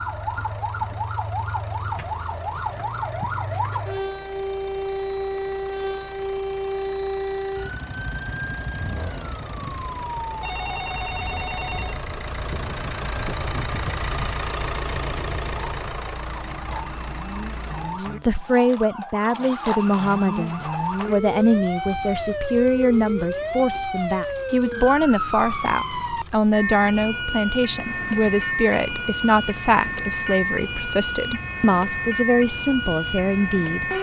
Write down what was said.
The fray went badly for the Mohammedans, for the enemy with their superior numbers forced them back. He was born in the far south, on the Darno plantation, where the spirit, if not the fact, of slavery persisted. The mosque was a very simple affair indeed.